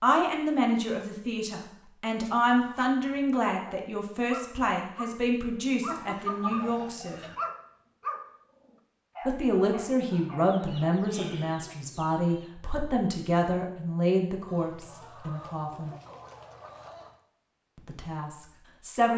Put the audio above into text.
I am the manager of the theatre, and I'm thundering glad that your first play has been produced at the New York Circle." With the elixir he rubbed the members of the master's body, put them together, and laid the corpse in a coffin. The task.